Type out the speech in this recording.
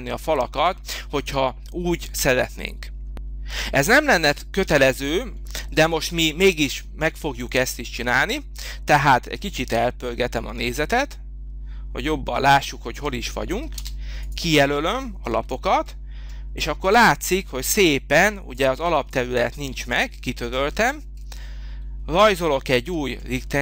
a falakat, hogyha úgy szeretnénk. Ez nem lenne kötelező, de most mi mégis meg fogjuk ezt is csinálni, tehát egy kicsit elpörgetem a nézetet, hogy jobban lássuk, hogy hol is vagyunk, kijelölöm a lapokat, és akkor látszik, hogy szépen, ugye az alapterület nincs meg, kitöröltem, rajzolok egy új